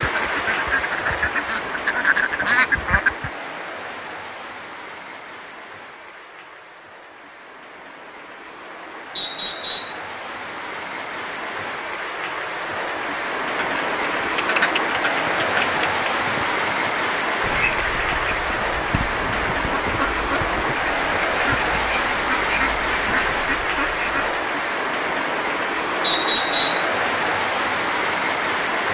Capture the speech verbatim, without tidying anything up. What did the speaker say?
(no speech)